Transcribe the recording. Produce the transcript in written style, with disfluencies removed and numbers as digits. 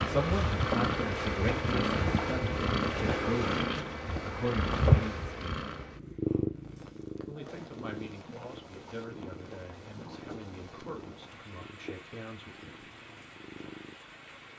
Someone had planted a cigarette case in his stomach and kept breathing, according to the police. Well, a friend of mine meeting philosophy at dinner the other day and was having me encouraged to come up and shake hands with me.